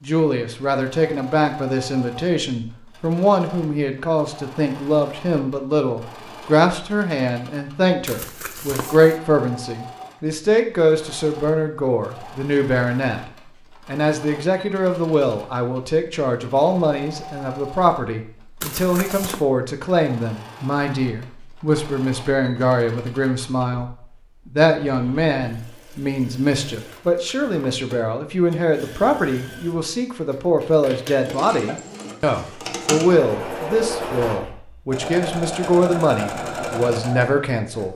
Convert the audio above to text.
Julius, rather taken aback by this invitation, from one whom he had cause to think loved him but little, grasped her hand and thanked her with great fervency. The estate goes to Sir Bernard Gore, the new baronet, and as the executor of the will, I will take charge of all moneys and of the property until he comes forward to claim them. My dear, whispered Miss Berengaria with a grim smile, that young man means mischief. But surely, Mr. Barrel, if you inherit the property, you will seek for the poor fellow's dead body. No, the will, this will, which gives Mr. Gore the money, was never cancelled.